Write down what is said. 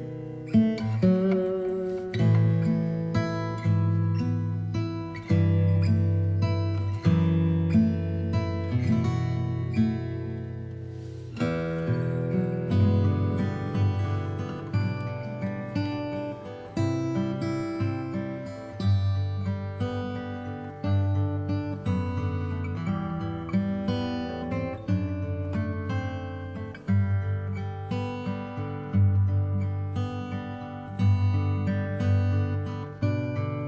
(no speech)